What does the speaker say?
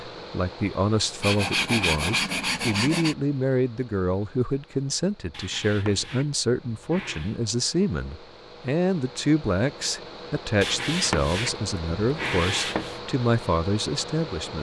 Like the honest fellow that he was, immediately married the girl who had consented to share his uncertain fortune as a seaman, and the two blacks attached themselves, as a matter of course, to my father's establishment.